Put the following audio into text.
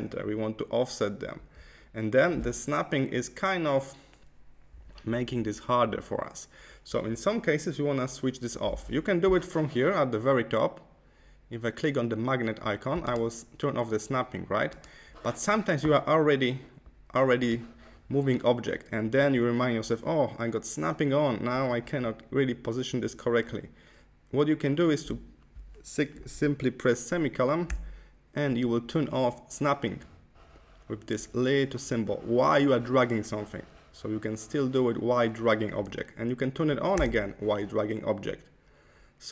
center. We want to offset them. And then the snapping is kind of making this harder for us. So in some cases we want to switch this off. You can do it from here at the very top. If I click on the magnet icon, I will turn off the snapping, right? But sometimes you are already moving object, and then you remind yourself, oh, I got snapping on, now I cannot really position this correctly. What you can do is to simply press semicolon, and you will turn off snapping with this little symbol while you are dragging something. So you can still do it while dragging object, and you can turn it on again while dragging object.